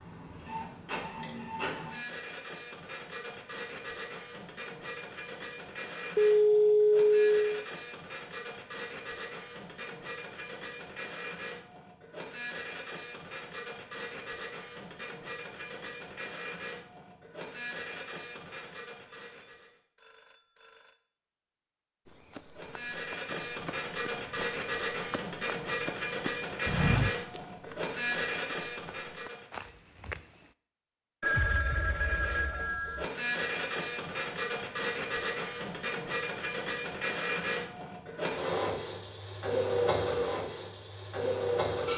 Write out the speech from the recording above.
(no speech)